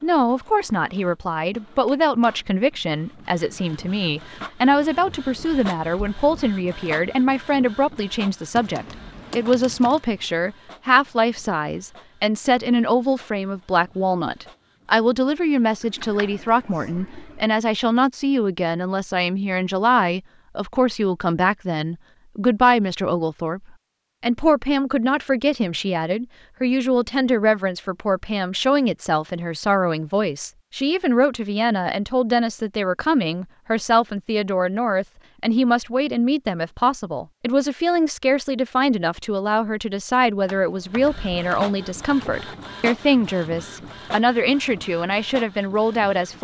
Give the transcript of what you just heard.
"No, of course not," he replied, but without much conviction, as it seemed to me, and I was about to pursue the matter when Polton reappeared and my friend abruptly changed the subject. It was a small picture, half life-size, and set in an oval frame of black walnut. "I will deliver your message to Lady Throckmorton, and as I shall not see you again unless I am here in July, of course you will come back then. Goodbye, Mr. Oglethorpe." And poor Pam could not forget him, she added, her usual tender reverence for poor Pam showing itself in her sorrowing voice. She even wrote to Vienna and told Dennis that they were coming, herself and Theodora North, and he must wait and meet them if possible. It was a feeling scarcely defined enough to allow her to decide whether it was real pain or only discomfort. "Your thing, Jervis. Another inch or two and I should have been rolled out as